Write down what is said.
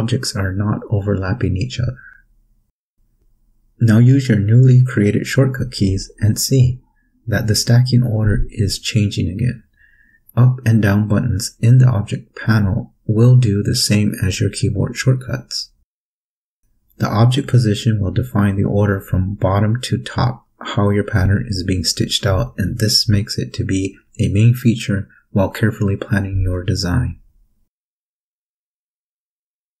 objects are not overlapping each other. Now use your newly created shortcut keys and see that the stacking order is changing again. Up and down buttons in the object panel will do the same as your keyboard shortcuts. The object position will define the order from bottom to top, how your pattern is being stitched out, and this makes it to be a main feature while carefully planning your design.